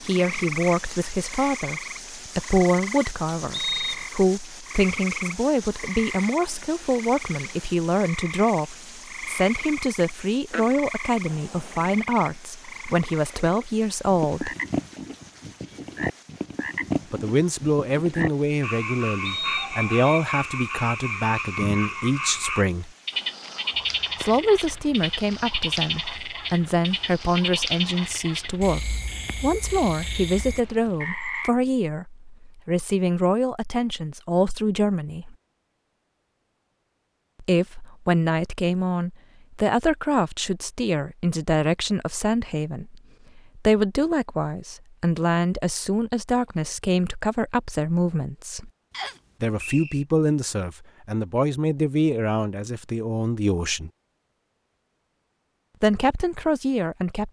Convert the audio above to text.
Here he worked with his father, a poor woodcarver, who, thinking his boy would be a more skillful workman if he learned to draw, sent him to the Free Royal Academy of Fine Arts when he was 12 years old. But the winds blow everything away regularly, and they all have to be carted back again each spring. Slowly the steamer came up to them, and then her ponderous engines ceased to work. Once more he visited Rome for a year, receiving royal attentions all through Germany. If, when night came on, the other craft should steer in the direction of Sandhaven, they would do likewise, and land as soon as darkness came to cover up their movements. There were few people in the surf, and the boys made their way around as if they owned the ocean. Then Captain Crozier and Captain